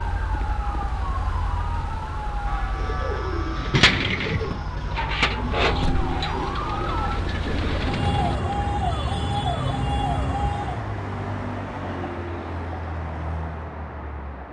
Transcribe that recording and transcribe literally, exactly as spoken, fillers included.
(no speech)